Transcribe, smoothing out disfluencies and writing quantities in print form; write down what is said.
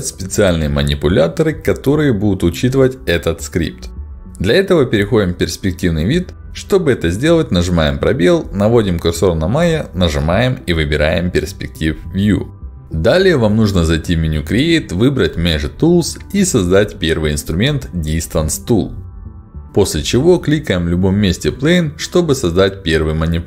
специальные манипуляторы, которые будут учитывать этот скрипт. Для этого переходим в перспективный вид. Чтобы это сделать, нажимаем пробел, наводим курсор на Maya, нажимаем и выбираем Perspective View. Далее вам нужно зайти в меню Create, выбрать Measure Tools и создать первый инструмент Distance Tool. После чего кликаем в любом месте Plane, чтобы создать первый манипулятор.